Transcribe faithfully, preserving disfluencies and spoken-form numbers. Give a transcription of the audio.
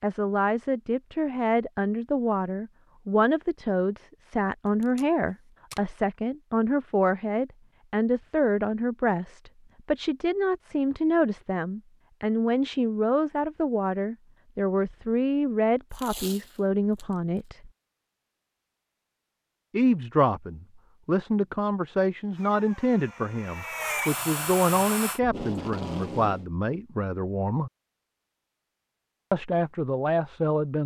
As Eliza dipped her head under the water, one of the toads sat on her hair, a second on her forehead, and a third on her breast. But she did not seem to notice them, and when she rose out of the water, there were three red poppies floating upon it. Eavesdropping. Listen to conversations not intended for him, which was going on in the captain's room, replied the mate, rather warmly. Just after the last sail had been